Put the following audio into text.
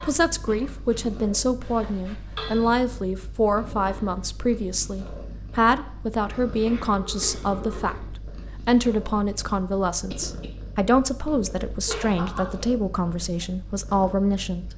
Cosette's grief, which had been so poignant and lively 4 or 5 months previously, had, without her being conscious of the fact, entered upon its convalescence. I don't suppose that it was strange that the table conversation was all reminiscent.